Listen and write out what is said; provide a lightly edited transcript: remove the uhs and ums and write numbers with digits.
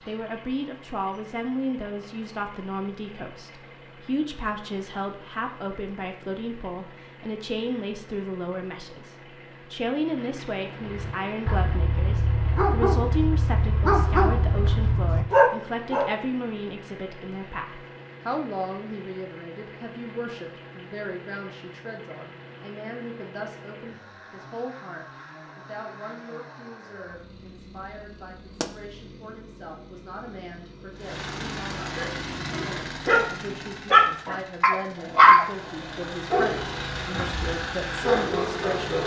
They were a breed of trawl resembling those used off the Normandy coast. Huge pouches held half open by a floating pole and a chain laced through the lower meshes. Trailing in this way from these iron glove makers, the resulting receptacles scoured the ocean floor and collected every marine exhibit in their path. How long, he reiterated, have you worshipped the very ground she treads on? A man who could thus open his whole heart, without one lurking reserve, inspired by consideration for himself, was not a man to forget of which his weakness might have led him to guilty for his credit, understood that some illustration